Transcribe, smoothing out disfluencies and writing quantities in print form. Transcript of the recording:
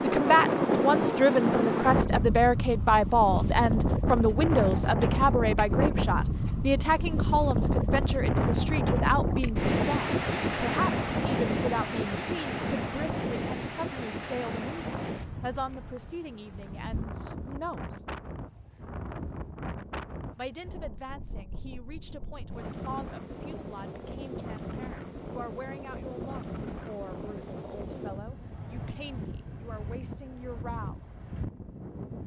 The combatants, once driven from the crest of the barricade by balls and from the windows of the cabaret by grapeshot, the attacking columns could venture into the street without being picked up, perhaps even without being seen, could briskly and suddenly scale the rooftop, as on the preceding evening, and who knows? By dint of advancing, he reached a point where the fog of the fusillade became transparent. You are wearing out your lungs, poor, brutal old fellow. You pain me. You are wasting your row.